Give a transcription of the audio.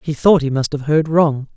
He thought he must have heard wrong.